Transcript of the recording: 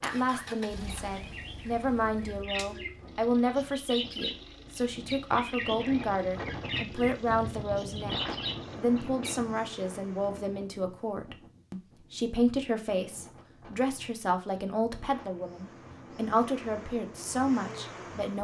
At last the maiden said, "Never mind, dear roe, I will never forsake you." So she took off her golden garter and put it round the roe's neck, then pulled some rushes and wove them into a cord. She painted her face, dressed herself like an old peddler woman, and altered her appearance so much that no